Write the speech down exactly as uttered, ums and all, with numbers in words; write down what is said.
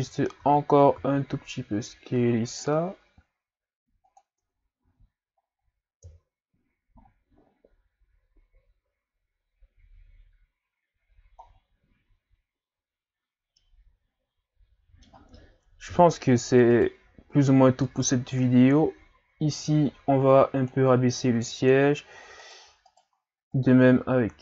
juste encore un tout petit peu scaler ça. Je pense que c'est plus ou moins tout pour cette vidéo. Ici, on va un peu rabaisser le siège. De même avec